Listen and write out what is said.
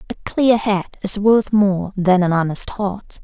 A clear head is worth more than an honest heart.